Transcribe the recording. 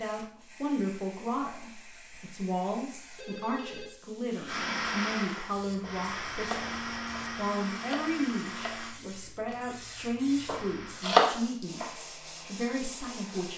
out wonderful grotto, its walls and arches glittering with many-colored rock crystal, while in every niche were spread out strange fruits and sweetmeats, the very sight of which